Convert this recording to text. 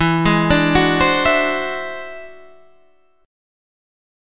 (no speech)